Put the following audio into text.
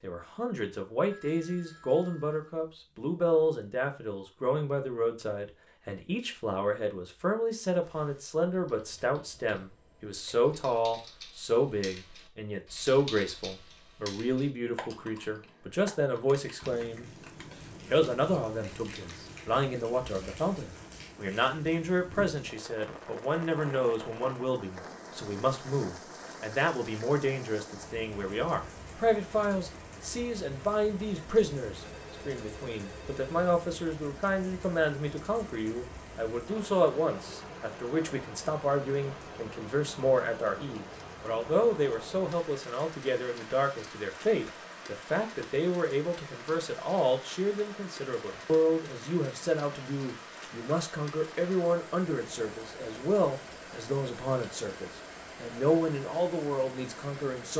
There were hundreds of white daisies, golden buttercups, bluebells, and daffodils growing by the roadside, and each flower head was firmly set upon its slender but stout stem. It was so tall, so big, and yet so graceful. A really beautiful creature. But just then a voice exclaimed, "Here's another of them Thumbkins, lying in the water of the fountain." "We are not in danger at present," she said, "but one never knows when one will be, so we must move, and that will be more dangerous than staying where we are." "Private Files, seize and bind these prisoners," screamed the Queen. "But if my officers will kindly command me to conquer you, I will do so at once, after which we can stop arguing and converse more at our ease." But although they were so helpless and altogether in the dark as to their fate, the fact that they were able to converse at all cheered them considerably. "World, as you have set out to do, you must conquer everyone under its surface as well as those upon its surface, and no one in all the world needs conquering so